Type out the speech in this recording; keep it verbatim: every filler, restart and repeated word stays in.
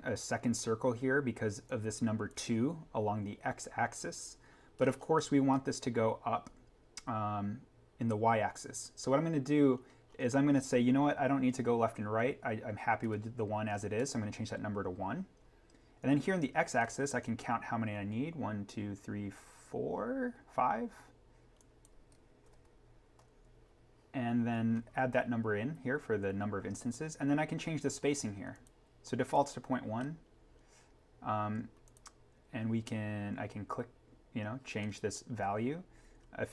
a second circle here because of this number two along the x-axis. But of course we want this to go up um, in the y-axis. So what I'm going to do is I'm going to say, you know what, I don't need to go left and right. I, I'm happy with the one as it is, so I'm going to change that number to one. And then here in the x-axis, I can count how many I need. One, two, three, four, five. And then add that number in here for the number of instances. And then I can change the spacing here. So defaults to zero point one. Um, and we can, I can click, you know, change this value. If